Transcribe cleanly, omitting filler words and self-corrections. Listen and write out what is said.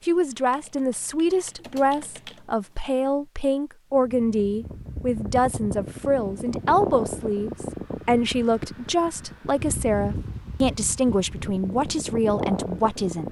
She was dressed in the sweetest dress of pale pink organdy with dozens of frills and elbow sleeves, and she looked just like a seraph. Can't distinguish between what is real and what isn't.